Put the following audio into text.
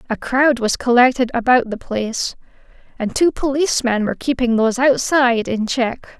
A crowd was collected about the place, and 2 policemen were keeping those outside in check.